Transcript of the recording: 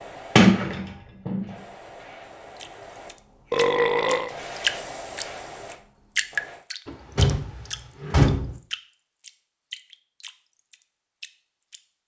(no speech)